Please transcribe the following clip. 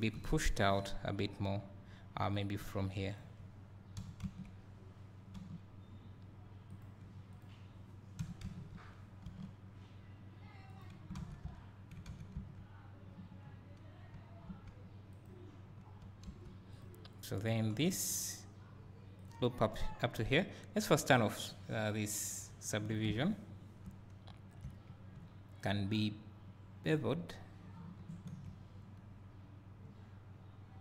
be pushed out a bit more, maybe from here. So then this loop up to here. Let's first turn off this subdivision. Can be beveled.